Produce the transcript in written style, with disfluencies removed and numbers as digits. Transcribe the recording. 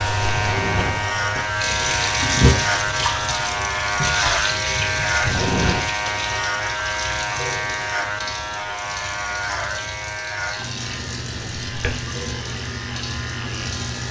(no speech)